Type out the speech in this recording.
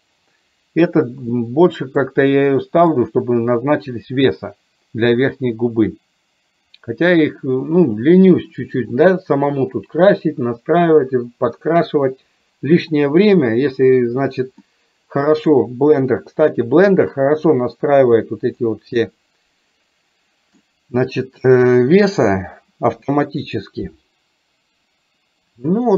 Это больше как-то я ее ставлю, чтобы назначились веса для верхней губы. Хотя я их, ленюсь чуть-чуть, да, самому тут красить, настраивать, подкрашивать. Лишнее время, если, значит, хорошо блендер, кстати, блендер хорошо настраивает вот эти вот все, значит, веса автоматически. Ну,